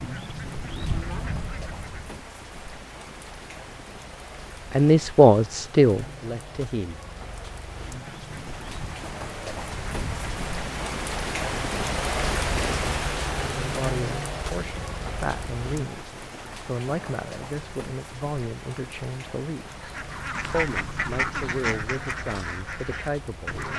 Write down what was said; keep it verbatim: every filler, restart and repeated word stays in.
And this was still left to him. Body is proportional, fat and lean. So in like manner, this would in its volume interchange the leaf. Coleman might the will with its own for the capable